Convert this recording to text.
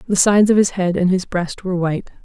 The sides of his head and his breast were white.